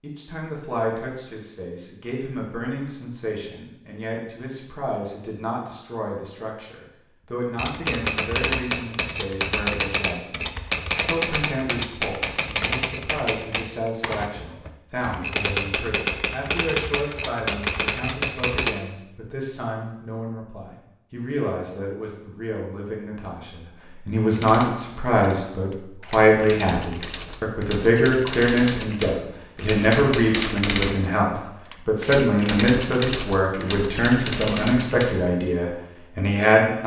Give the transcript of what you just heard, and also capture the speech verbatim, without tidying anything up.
Each time the fly touched his face, it gave him a burning sensation, and yet, to his surprise, it did not destroy the structure, though it knocked against the very region of his face where it was rising. It felt Prince Andrew's pulse, and to his surprise and dissatisfaction, found that it had improved. After a short silence, the Countess spoke again, but this time no one replied. He realized that it was the real living Natasha, and he was not surprised but quietly happy. With a vigor, clearness, and depth it had never reached when he was in health, but suddenly in the midst of its work it would turn to some unexpected idea, and he had